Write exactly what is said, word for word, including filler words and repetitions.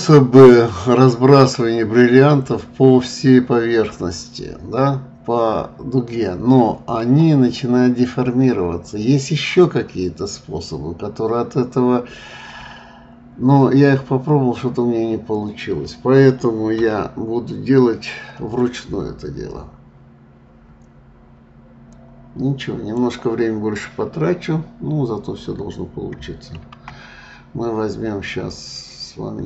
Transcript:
Способы разбрасывания бриллиантов по всей поверхности, да, по дуге, но они начинают деформироваться. Есть еще какие-то способы, которые от этого, но я их попробовал, что-то у меня не получилось, поэтому я буду делать вручную это дело. Ничего, немножко времени больше потрачу, но зато все должно получиться. Мы возьмем сейчас с вами